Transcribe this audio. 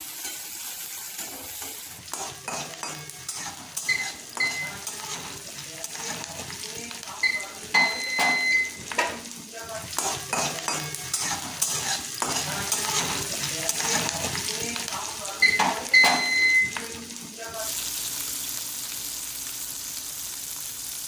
(no speech)